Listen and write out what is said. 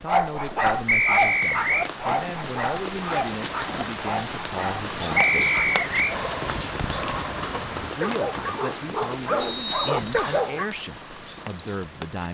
Tom noted all the messages down, and then, when all was in readiness, he began to call his home station. "Realize that we are really in an airship," observed the diamond